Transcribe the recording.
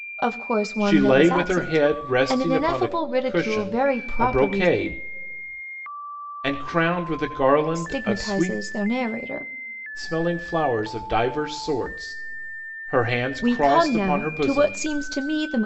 Of course one She that lay is with her absent, head and an resting upon ineffable a ridicule cushion very of properly brocade, and crowned with a garland of stigmatizes their narrator. Smelling flowers of divers sorts, her hands We crossed come upon now her to bosom. what seems to me the